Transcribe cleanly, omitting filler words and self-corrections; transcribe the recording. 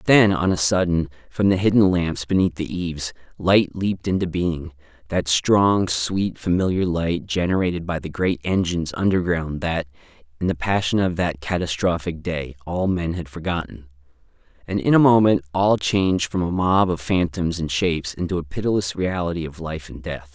Then, on a sudden, from the hidden lamps beneath the eaves, light leaped into being. That strong, sweet, familiar light generated by the great engines underground that, in the passion of that catastrophic day, all men had forgotten. And in a moment, all changed from a mob of phantoms and shapes into a pitiless reality of life and death.